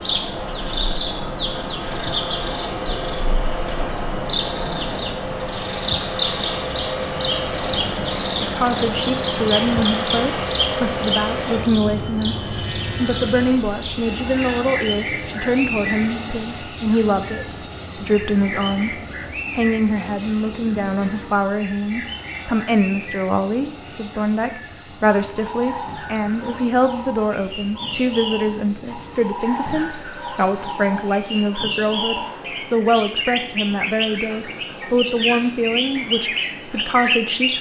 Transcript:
It caused her cheeks to redden when his foot twisted about, looking away from him. But the burning blush moved even the little ear she turned toward him, and he loved it. She drooped in his arms, hanging her head and looking down on her floury hands. "Come in, Mr. Lawley," said Thorndyke, rather stiffly, and, as he held the door open, the two visitors entered. Feared to think of him? Not with the frank liking of her girlhood, so well expressed to him that very day, but with the warm feeling which could cause her cheeks